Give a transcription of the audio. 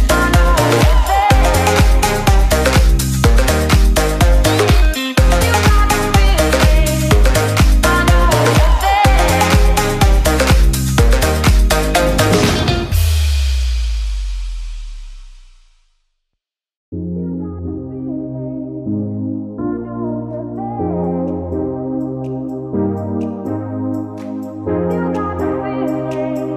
(no speech)